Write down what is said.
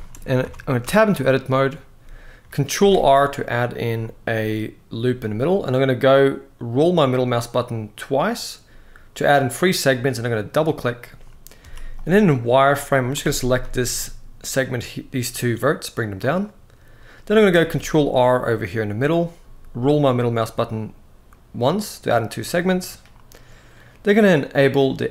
And I'm going to tab into edit mode, Control R to add in a loop in the middle. And I'm going to go roll my middle mouse button twice to add in 3 segments. And I'm going to double click. And then in wireframe, I'm just going to select this segment, these 2 verts, bring them down. Then I'm going to go Control R over here in the middle, roll my middle mouse button once to add in 2 segments. They're going to enable the